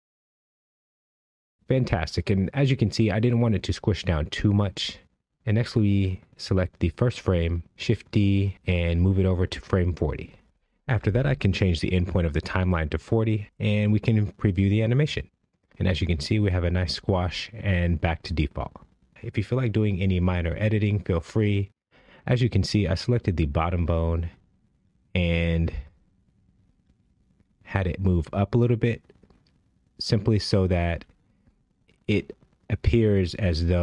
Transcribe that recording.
Fantastic. And as you can see, I didn't want it to squish down too much. And next we select the first frame, Shift D, and move it over to frame 40. After that, I can change the endpoint of the timeline to 40, and we can preview the animation. And as you can see, we have a nice squash and back to default. If you feel like doing any minor editing, feel free. As you can see, I selected the bottom bone and had it move up a little bit, simply so that it appears as though